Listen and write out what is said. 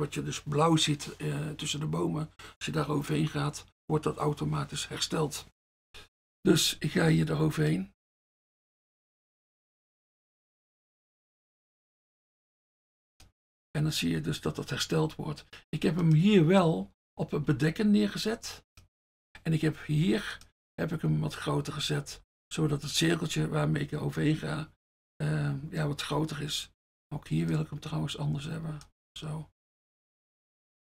wat je dus blauw ziet tussen de bomen, als je daar overheen gaat, wordt dat automatisch hersteld. Dus ik ga hier eroverheen. En dan zie je dus dat dat hersteld wordt. Ik heb hem hier wel op het bedekken neergezet. En ik heb hier hem wat groter gezet. Zodat het cirkeltje waarmee ik er overheen ga wat groter is. Ook hier wil ik hem trouwens anders hebben. Zo.